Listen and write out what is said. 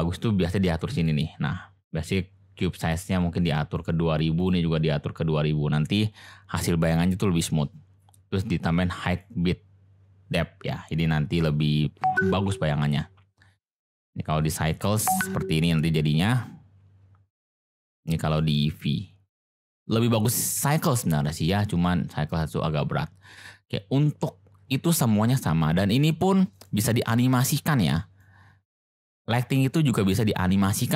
bagus tuh biasa diatur sini nih. Nah, basic cube size-nya mungkin diatur ke 2000, nih juga diatur ke 2000. Nanti hasil bayangannya tuh lebih smooth. Terus ditambahin height, width, depth ya. Jadi nanti lebih bagus bayangannya. Ini kalau di cycles seperti ini nanti jadinya. Ini kalau di EV. Lebih bagus cycles sebenarnya sih ya. Cuman cycles itu agak berat. Oke, untuk itu semuanya sama. Dan ini pun bisa dianimasikan ya. Lighting itu juga bisa dianimasikan.